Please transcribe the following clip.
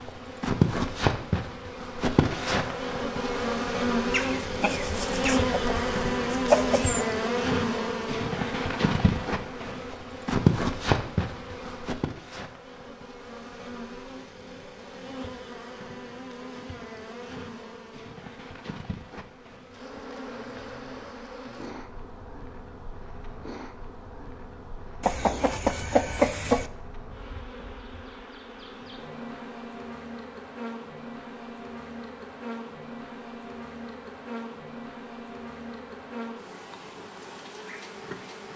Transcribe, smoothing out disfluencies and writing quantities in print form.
(no speech)